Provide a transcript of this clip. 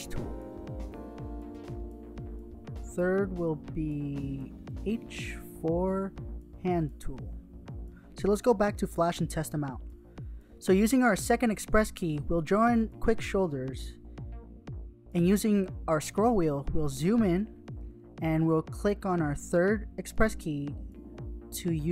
Third will be H4 hand tool. So let's go back to Flash and test them out. So using our second express key, we'll draw in quick shoulders, and using our scroll wheel, we'll zoom in and we'll click on our third express key to use